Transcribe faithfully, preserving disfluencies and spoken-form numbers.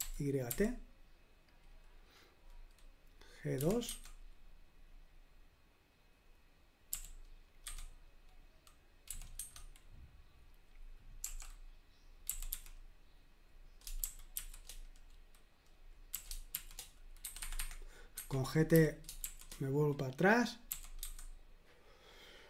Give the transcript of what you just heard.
Y T, G dos, con G T me vuelvo para atrás,